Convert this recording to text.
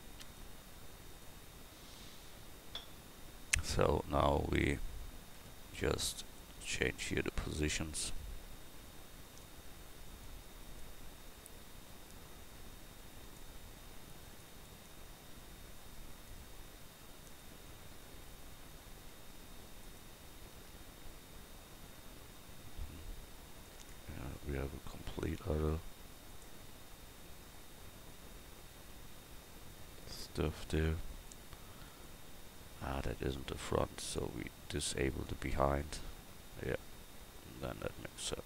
So now we just change here the positions. We have a complete other stuff there. That isn't the front, so we disable the behind. Yeah, then that makes sense.